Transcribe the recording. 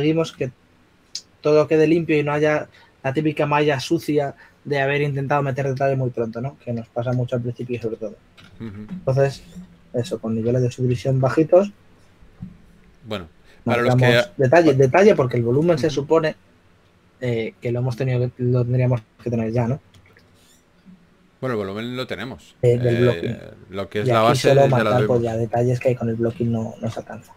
conseguimos que todo quede limpio y no haya la típica malla sucia de haber intentado meter detalle muy pronto, ¿no? Que nos pasa mucho al principio sobre todo. Entonces, eso, con niveles de subdivisión bajitos. Bueno, para los que... Detalle, porque el volumen se supone que lo tendríamos que tener ya, ¿no? Bueno, el volumen lo tenemos. Del blocking. Lo que es la base solo marcar, pues ya detalles que con el blocking no se alcanza.